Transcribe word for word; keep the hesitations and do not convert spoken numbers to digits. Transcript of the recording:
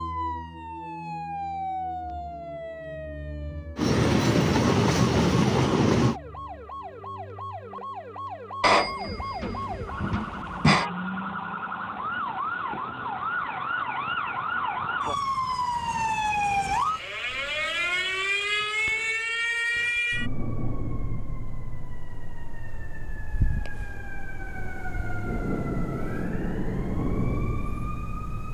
(no speech)